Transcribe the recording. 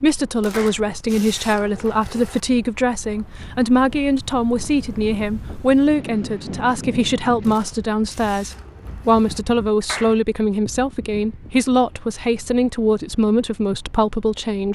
Mr. Tulliver was resting in his chair a little after the fatigue of dressing, and Maggie and Tom were seated near him when Luke entered to ask if he should help Master downstairs. While Mr. Tulliver was slowly becoming himself again, his lot was hastening towards its moment of most palpable change.